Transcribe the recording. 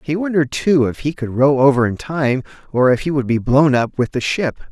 He wondered too if he could row over in time or if he would be blown up with the ship.